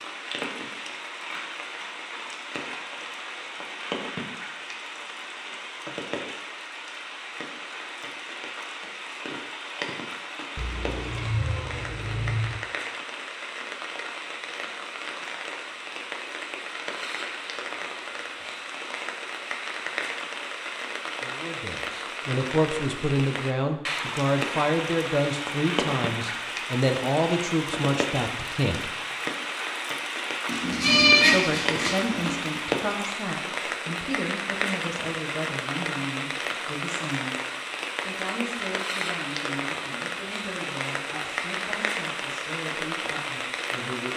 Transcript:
When the corpse was put in the ground, the guard fired their guns 3 times, and then all the troops marched back to camp. Over this sudden instant, Carl sat, and Peter, looking at his older brother wonderingly, did the same. The guy stared for them, and the bird up step by step, the slow beat